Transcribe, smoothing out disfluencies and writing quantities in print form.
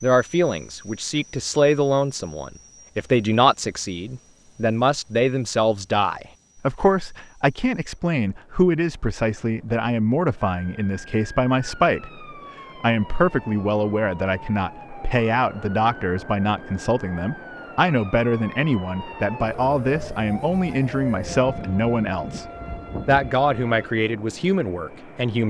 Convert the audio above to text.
There are feelings which seek to slay the lonesome one. If they do not succeed, then must they themselves die. Of course, I can't explain who it is precisely that I am mortifying in this case by my spite. I am perfectly well aware that I cannot pay out the doctors by not consulting them. I know better than anyone that by all this I am only injuring myself and no one else. That God whom I created was human work and human